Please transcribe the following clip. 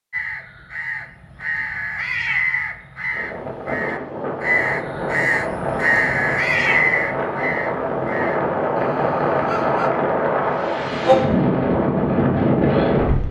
(no speech)